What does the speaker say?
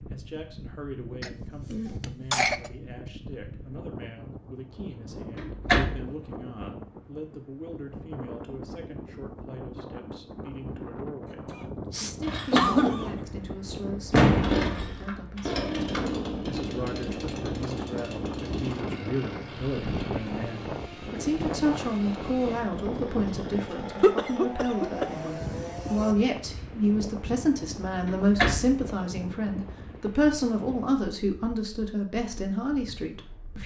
As Jackson hurried away in company with the man with the ash stick, another man, with a key in his hand, who had been looking on, led the bewildered female to a second short flight of steps leading to a doorway. The stiff female relaxed into a slow smile as the door opened. Mrs. Rogers whispered Mrs. Rattle that he was really a militant young man. It seemed to touch on and call out all the points of difference which often repelled her in him, while yet he was the pleasantest man, the most sympathizing friend, the person of all others who understood her best in Harley Street.